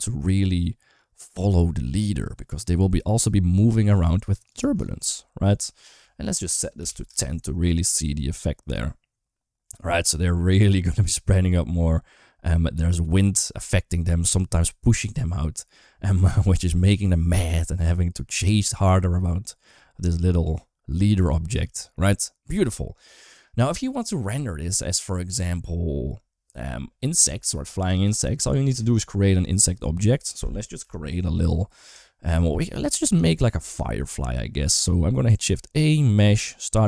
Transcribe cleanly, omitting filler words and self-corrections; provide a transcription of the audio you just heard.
to really follow the leader, because they will also be moving around with turbulence, right? And let's just set this to 10 to really see the effect there. Right, so they're really going to be spreading up more. There's wind affecting them, sometimes pushing them out, which is making them mad and having to chase harder around this little leader object, right? Beautiful. Now, if you want to render this as, for example, insects or flying insects, all you need to do is create an insect object. So let's just create a little, let's just make like a firefly, I guess. So I'm going to hit Shift A, Mesh, start